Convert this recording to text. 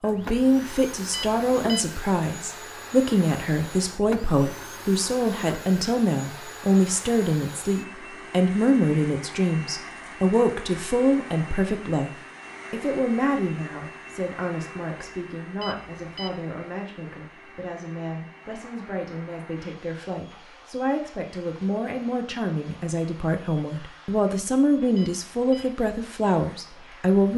Oh, being fit to startle and surprise. Looking at her, this boy poet, whose soul had until now only stirred in its sleep and murmured in its dreams, awoke to full and perfect love. If it were Maddie now, said honest Mark, speaking not as a father or matchmaker, but as a man, blessings brighten as they take their flight. So I expect to look more and more charming as I depart homeward. While the summer wind is full of the breath of flowers, I will